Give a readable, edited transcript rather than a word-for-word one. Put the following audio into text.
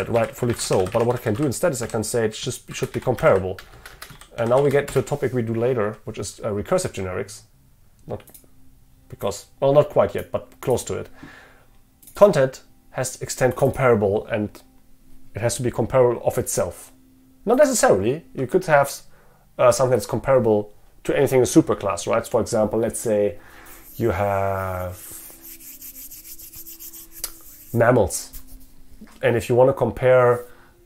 rightfully so. But what I can do instead is I can say it should be comparable. And now we get to a topic we do later, which is recursive generics. Not quite yet, but close to it. Content has to extend comparable, and it has to be comparable of itself. Not necessarily. You could have something that's comparable to anything in a superclass, right? For example, let's say you have mammals. And if you want to compare